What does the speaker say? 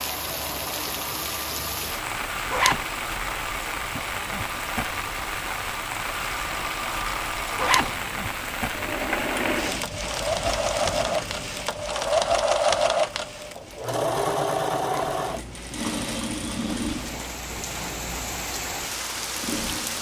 (no speech)